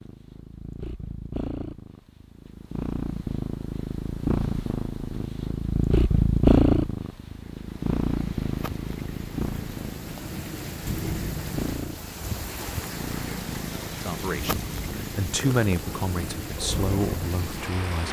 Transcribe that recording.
Operation, and too many of the comrades have been slow or loath to realise